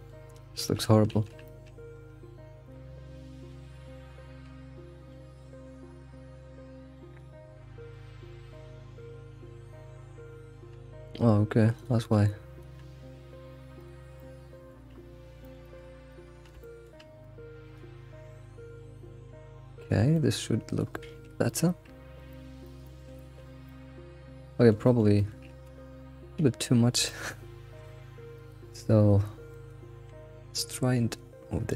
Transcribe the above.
This looks horrible. Oh, okay, that's why. Okay, this should look better. Okay, probably a bit too much. So let's try and move this.